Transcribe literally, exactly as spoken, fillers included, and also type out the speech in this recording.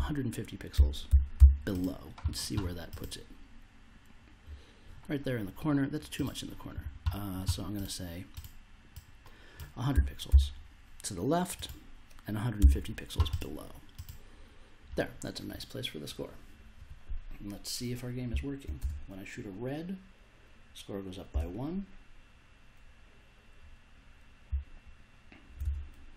one hundred fifty pixels below. Let's see where that puts it. Right there in the corner. That's too much in the corner. Uh, so I'm going to say one hundred pixels to the left and one hundred fifty pixels below. There, that's a nice place for the score. And let's see if our game is working. When I shoot a red, score goes up by one.